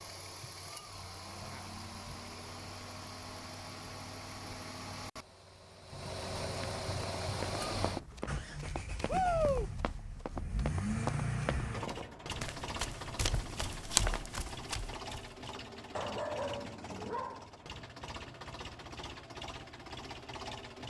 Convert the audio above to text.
(no speech)